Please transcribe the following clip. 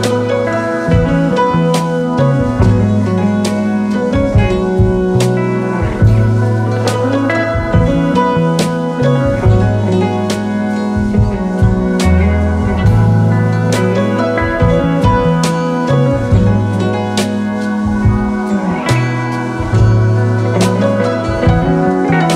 (no speech)